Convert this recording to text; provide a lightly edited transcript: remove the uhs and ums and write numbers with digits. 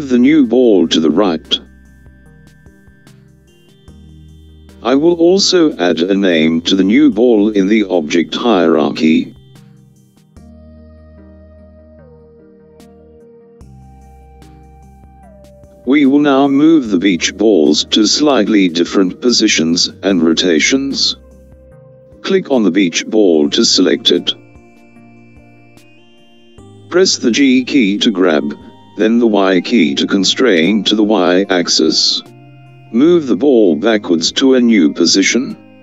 the new ball to the right. I will also add a name to the new ball in the object hierarchy. We will now move the beach balls to slightly different positions and rotations. Click on the beach ball to select it. Press the G key to grab, then the Y key to constrain to the Y axis. Move the ball backwards to a new position.